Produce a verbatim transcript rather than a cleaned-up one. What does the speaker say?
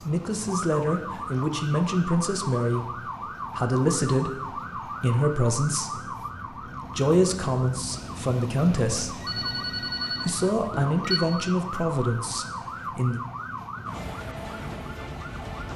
Nicholas's letter, in which he mentioned Princess Mary, had elicited, in her presence, joyous comments from the Countess, who saw an intervention of Providence in